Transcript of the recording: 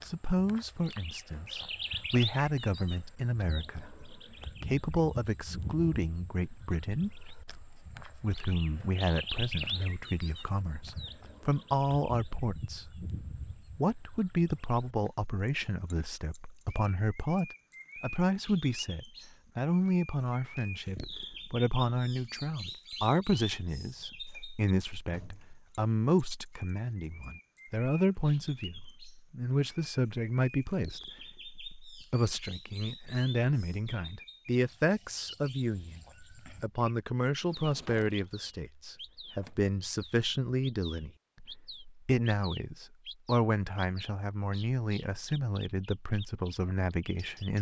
Suppose, for instance, we had a government in America capable of excluding Great Britain, with whom we have at present no treaty of commerce, from all our ports. What would be the probable operation of this step upon her part? A price would be set, not only upon our friendship, but upon our neutrality. Our position is, in this respect, a most commanding one. There are other points of view in which this subject might be placed, of a striking and animating kind. The effects of union upon the commercial prosperity of the states have been sufficiently delineated. It now is, or when time shall have more nearly assimilated the principles of navigation in